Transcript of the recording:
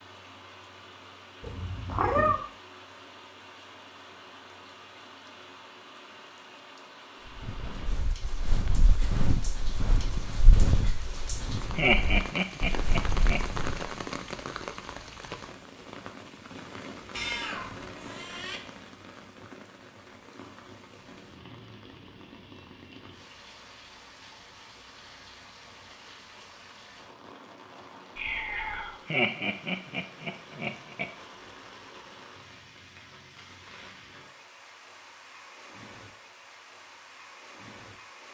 (no speech)